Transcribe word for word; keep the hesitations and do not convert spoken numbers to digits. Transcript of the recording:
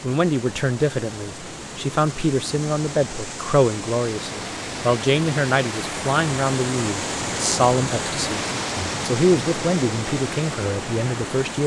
When Wendy returned diffidently, she found Peter sitting on the bedpost, crowing gloriously, while Jane in her nightie was flying round the room in solemn ecstasy. So he was with Wendy when Peter came for her at the end of the first year.